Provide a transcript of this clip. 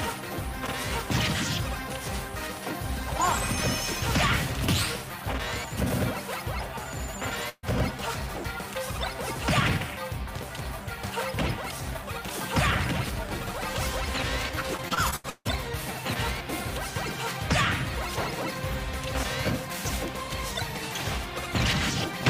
(no speech)